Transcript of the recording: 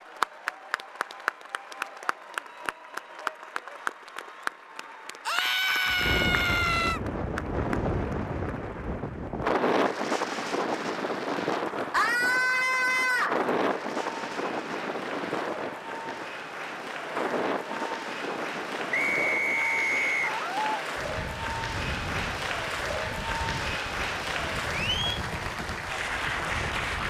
(no speech)